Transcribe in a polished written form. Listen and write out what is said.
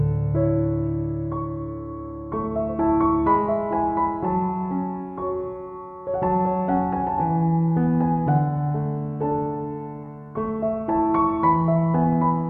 (no speech)